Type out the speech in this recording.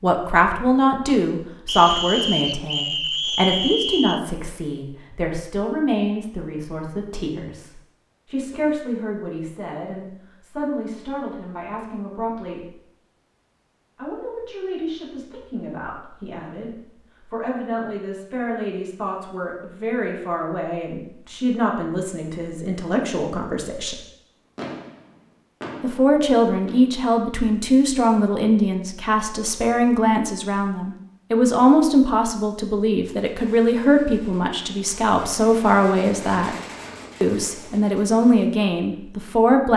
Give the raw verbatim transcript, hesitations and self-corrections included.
What craft will not do, soft words may attain. And if these do not succeed, there still remains the resource of tears. She scarcely heard what he said, and suddenly startled him by asking abruptly, "I wonder what your ladyship is thinking about," he added, for evidently this fair lady's thoughts were very far away, and she had not been listening to his intellectual conversation. The four children, each held between two strong little Indians, cast despairing glances round them. It was almost impossible to believe that it could really hurt people much to be scalped so far away as that, and that it was only a game. The four